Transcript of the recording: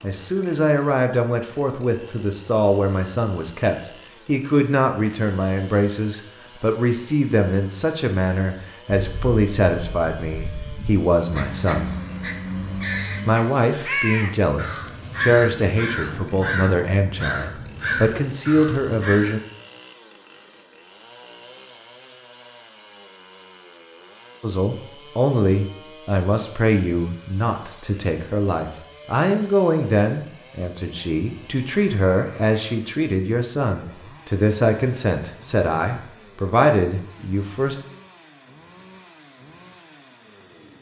As soon as I arrived I went forthwith to the stall where my son was kept. He could not return my embraces, but received them in such a manner as fully satisfied me he was my son. My wife, being jealous, cherished a hatred for both mother and child, but concealed her aversion only. I must pray you not to take her life. I am going then, answered she, to treat her as she treated your son. To this I consent, said I, provided you first